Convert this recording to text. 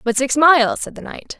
"But 6 miles," said the knight.